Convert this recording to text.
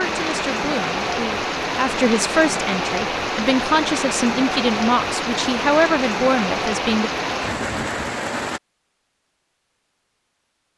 to Mr. Bloom, who, after his first entry, had been conscious of some impudent mocks, which he, however, had borne with as being